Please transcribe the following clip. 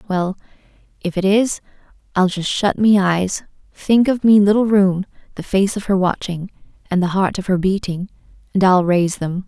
Well, if it is, I'll just shut me eyes, think of me little Rune, the face of her watching, and the heart of her beating, and I'll raise them.